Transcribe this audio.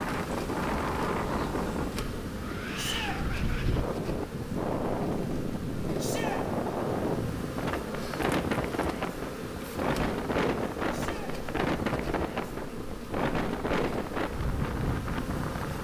(no speech)